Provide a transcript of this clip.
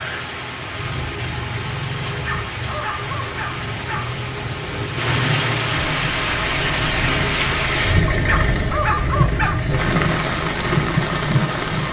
(no speech)